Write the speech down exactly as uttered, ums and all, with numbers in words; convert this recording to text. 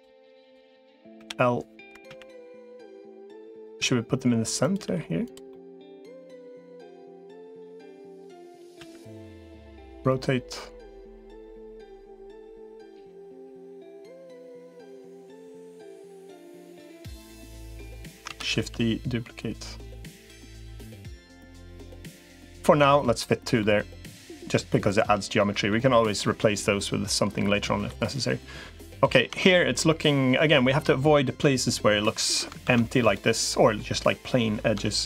L. Should we put them in the center here? Rotate. Shift D, duplicate. For now, let's fit two there, just because it adds geometry. We can always replace those with something later on if necessary. Okay, here it's looking, again, we have to avoid the places where it looks empty like this, or just like plain edges.